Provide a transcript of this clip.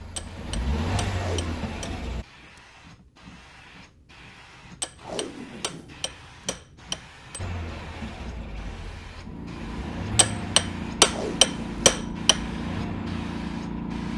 (no speech)